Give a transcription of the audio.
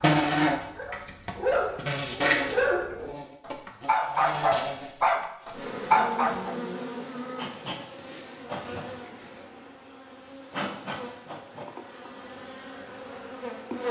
(no speech)